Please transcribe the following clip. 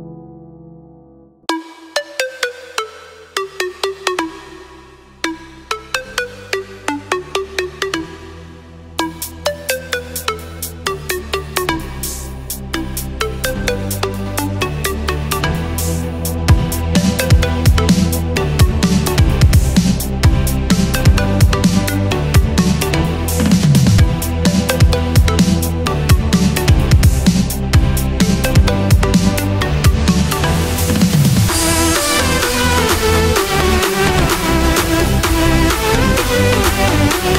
(no speech)